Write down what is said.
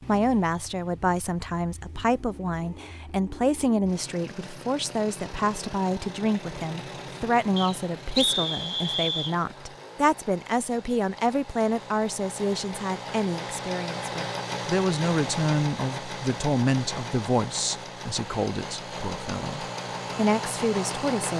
My own master would buy sometimes a pipe of wine, and placing it in the street would force those that passed by to drink with him, threatening also to pistol them if they would not. That's been SOP on every planet our association's had any experience with. There was no return of the torment of the voice, as he called it, poor fellow. In X Food is tortoises,